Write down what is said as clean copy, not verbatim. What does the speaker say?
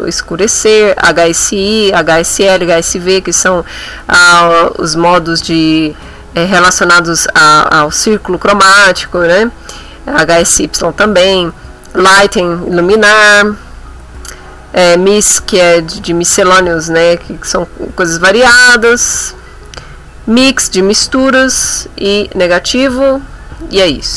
escurecer, HSI, HSL, HSV, que são os modos relacionados ao círculo cromático, né? HSY também, Lighten, iluminar, Miss, que é de miscelâneos, né? Que são coisas variadas, Mix, de misturas, e negativo, e é isso.